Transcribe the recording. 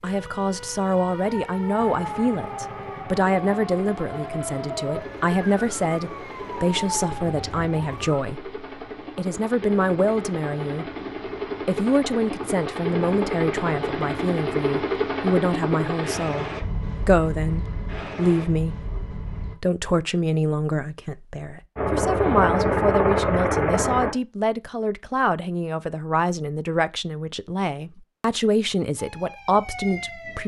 I have caused sorrow already. I know, I feel it. But I have never deliberately consented to it. I have never said, they shall suffer that I may have joy. It has never been my will to marry you. If you were to win consent from the momentary triumph of my feeling for you, you would not have my whole soul. Go, then. Leave me. Don't torture me any longer. I can't bear it. For several miles before they reached Milton, they saw a deep lead-colored cloud hanging over the horizon in the direction in which it lay. Infatuation is it? What obstinate